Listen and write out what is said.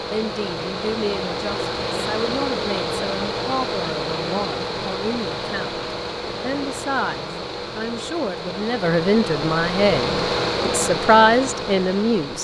Indeed, you do me injustice. I would not have made so improper a remark on any account. And besides, I'm sure it would never have entered my head. It's surprised and amused